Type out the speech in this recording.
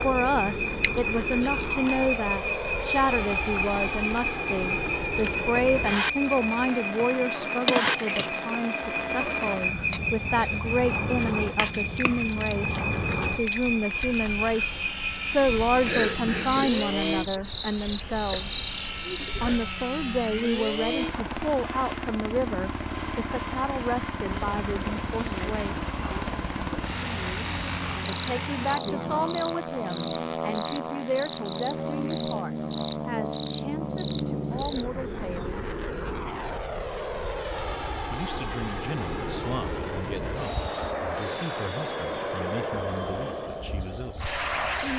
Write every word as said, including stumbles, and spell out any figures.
For us it was enough to know that, shattered as he was and must be, this brave and single minded warrior struggled for the time successfully with that great enemy of the human race, to whom the human race so largely consign one another and themselves. On the third day we were ready to pull out from the river, if the cattle rested by the enforced wait. "But take you back to Sawmill with him, and keep you there till death do you part, as chanceth to all mortal tales." She used to drink gin in the slum and get drunk, and deceive her husband by making him believe that she was ill.